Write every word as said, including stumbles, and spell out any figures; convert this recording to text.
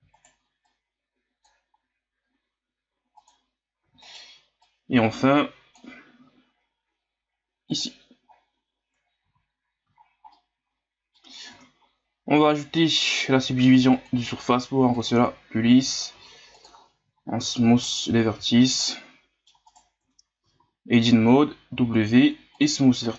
Et enfin, ici. On va ajouter la subdivision du surface pour rendre cela plus lisse. En smooth les vertices. Edit mode, W et smooth vertex.